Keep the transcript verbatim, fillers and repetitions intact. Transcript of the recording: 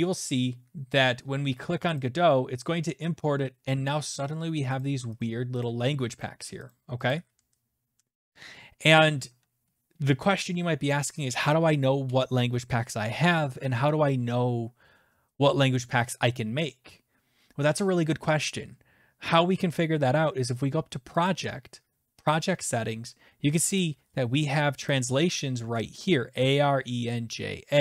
you'll see that when we click on Godot, it's going to import it. And now suddenly we have these weird little language packs here. Okay. And the question you might be asking is, how do I know what language packs I have? And how do I know what language packs I can make? Well, that's a really good question. How we can figure that out is if we go up to project, project settings, you can see that we have translations right here, A R E N J A.